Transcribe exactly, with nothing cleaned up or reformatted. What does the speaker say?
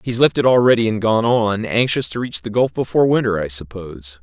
He's left it already and gone on, anxious to reach the Gulf before winter, I suppose.